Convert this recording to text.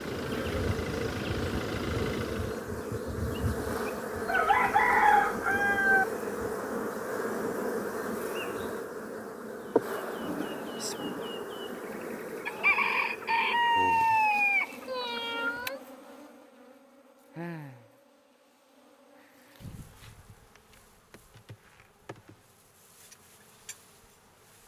(no speech)